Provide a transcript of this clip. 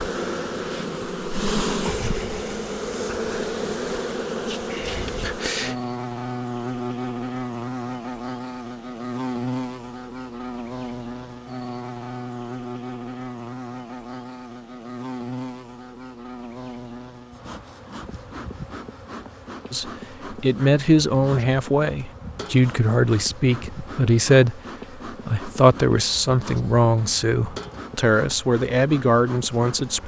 It met his own halfway. Jude could hardly speak, but he said, "I thought there was something wrong, Sue." Terrace, where the Abbey Gardens once had